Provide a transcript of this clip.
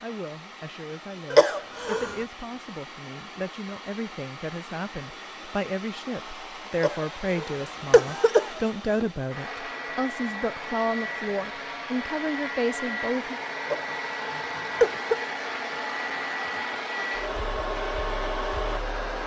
I will, as sure as I live, if it is possible for me, let you know everything that has happened, by every ship. Therefore, pray, dearest mamma, don't doubt about it." Elsie's book fell on the floor, and covering her face with both